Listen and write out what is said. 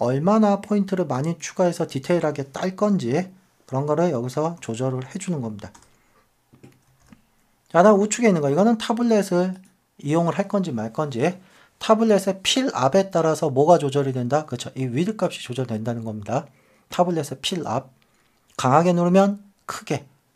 얼마나 포인트를 많이 추가해서 디테일하게 딸 건지 그런 거를 여기서 조절을 해주는 겁니다. 자, 다음 우측에 있는 거, 이거는 타블렛을 이용을 할 건지 말 건지, 타블렛의 필압에 따라서 뭐가 조절이 된다? 그렇죠. 이 위드 값이 조절된다는 겁니다. 타블렛의 필압. 강하게 누르면 크게,